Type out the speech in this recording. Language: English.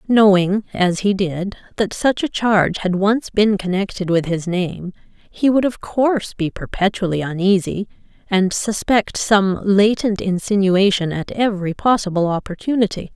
Knowing, as he did, that such a charge had once been connected with his name, he would of course be perpetually uneasy, and suspect some latent insinuation at every possible opportunity.